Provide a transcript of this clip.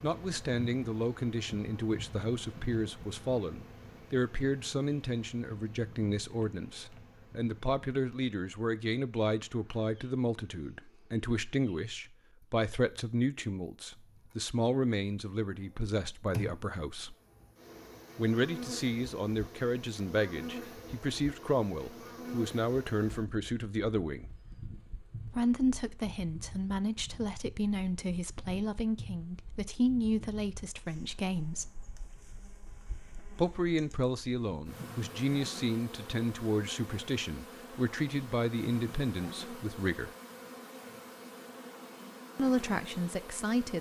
Notwithstanding the low condition into which the House of Peers was fallen, there appeared some intention of rejecting this ordinance, and the popular leaders were again obliged to apply to the multitude, and to extinguish, by threats of new tumults, the small remains of liberty possessed by the upper house. When ready to seize on their carriages and baggage, he perceived Cromwell, who was now returned from pursuit of the other wing. Brandon took the hint and managed to let it be known to his play-loving king that he knew the latest French games. Popery and prelacy alone, whose genius seemed to tend towards superstition, were treated by the Independents with rigour. National attractions excited